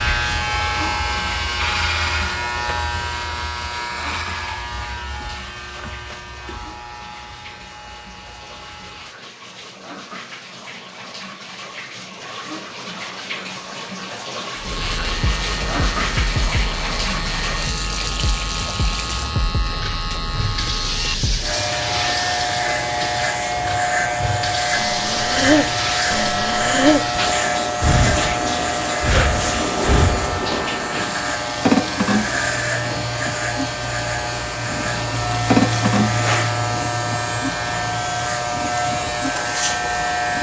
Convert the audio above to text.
(no speech)